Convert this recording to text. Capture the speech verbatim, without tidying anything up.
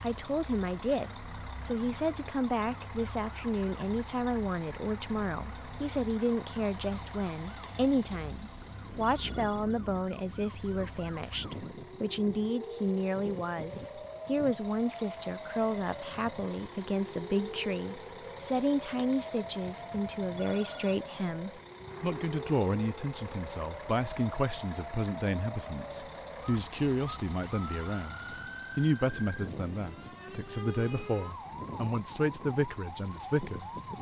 I told him I did. So he said to come back this afternoon anytime I wanted, or tomorrow. He said he didn't care just when. Anytime. Watch fell on the bone as if he were famished, which indeed he nearly was. Here was one sister curled up happily against a big tree, setting tiny stitches into a very straight hem. Not going to draw any attention to himself by asking questions of present-day inhabitants, whose curiosity might then be aroused. He knew better methods than that, tactics of the day before, and went straight to the vicarage and its vicar,